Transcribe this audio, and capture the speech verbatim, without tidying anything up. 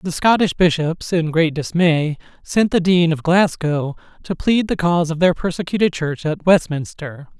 The Scottish bishops, in great dismay, sent the Dean of Glasgow to plead the cause of their persecuted church at Westminster.